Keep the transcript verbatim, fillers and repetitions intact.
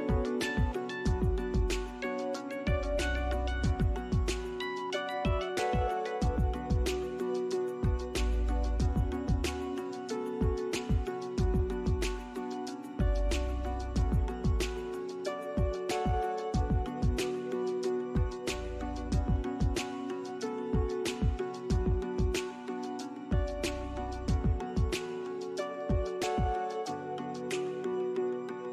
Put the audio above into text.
(no speech)